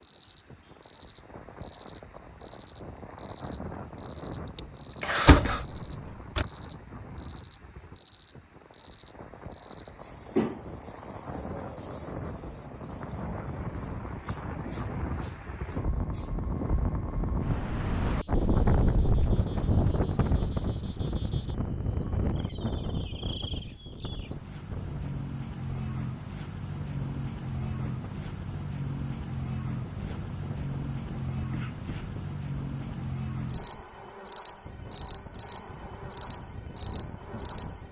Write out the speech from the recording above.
(no speech)